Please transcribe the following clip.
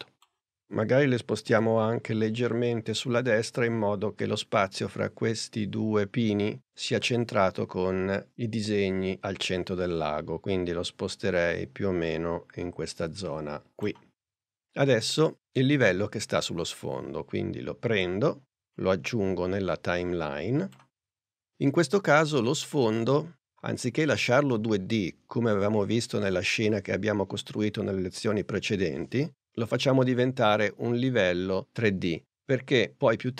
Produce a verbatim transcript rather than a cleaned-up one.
Perfetto. Magari le spostiamo anche leggermente sulla destra in modo che lo spazio fra questi due pini sia centrato con i disegni al centro del lago, quindi lo sposterei più o meno in questa zona qui. Adesso il livello che sta sullo sfondo, quindi lo prendo, lo aggiungo nella timeline. In questo caso lo sfondo, anziché lasciarlo due D come avevamo visto nella scena che abbiamo costruito nelle lezioni precedenti, lo facciamo diventare un livello tre D, perché poi più tardi